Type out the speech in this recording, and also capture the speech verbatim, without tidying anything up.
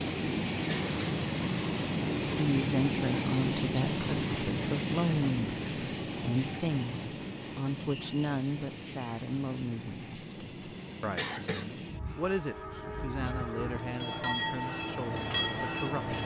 See me venturing onto that precipice of loneliness and fame, on which none but sad and lonely women stand. Cried Susanna. What is it? Susanna laid her hand upon Trim's shoulder. The corruption